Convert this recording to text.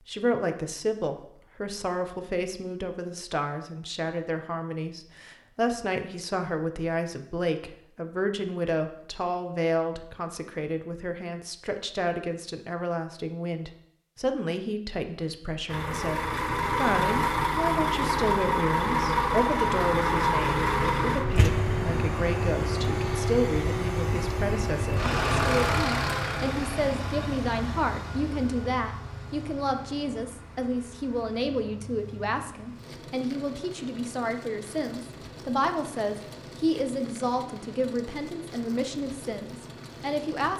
She wrote like the Sibyl. Her sorrowful face moved over the stars and shattered their harmonies. Last night he saw her with the eyes of Blake, a virgin widow, tall, veiled, consecrated, with her hands stretched out against an everlasting wind. Suddenly he tightened his pressure and said, "Darling, why don't you still wear earrings?" Over the door was his name, with a paint, like a gray ghost who can still read the name of his predecessor. And he says, "Give me thine heart." You can do that. You can love Jesus, at least he will enable you to if you ask him, and he will teach you to be sorry for your sins. The Bible says he is exalted to give repentance and remission of sins, and if you ask